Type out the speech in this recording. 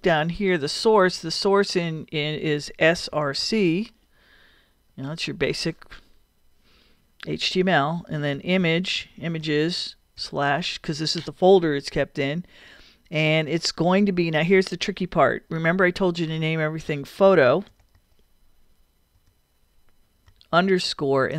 down here, the source is src. You know, it's your basic HTML, and then images / because this is the folder it's kept in, and it's going to be, now here's the tricky part. Remember I told you to name everything photo _